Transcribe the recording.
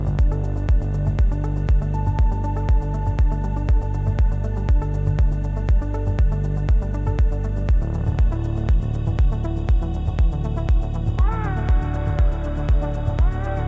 (no speech)